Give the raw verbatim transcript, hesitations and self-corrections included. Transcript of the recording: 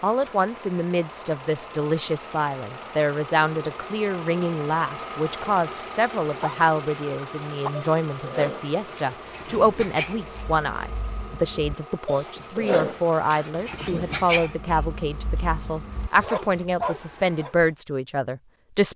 All at once, in the midst of this delicious silence, there resounded a clear, ringing laugh, which caused several of the halberdiers, in the enjoyment of their siesta, to open at least one eye. At the shades of the porch, three or four idlers, who had followed the cavalcade to the castle, after pointing out the suspended birds to each other, dispersed.